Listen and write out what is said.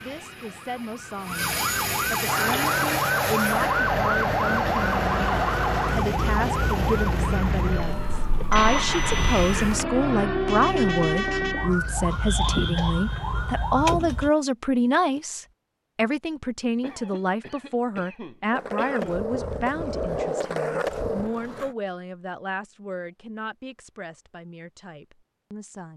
This was said most solemnly, that the solemnity would not be parted from the kingdom, and the task was given to somebody else. I should suppose in a school like Briarwood, Ruth said hesitatingly, that all the girls are pretty nice. Everything pertaining to the life before her at Briarwood was bound to interest Harry. The mournful wailing of that last word cannot be expressed by mere type. In the sun.